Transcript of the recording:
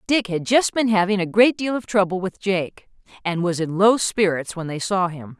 Dick had just been having a great deal of trouble with Jake and was in low spirits when they saw him.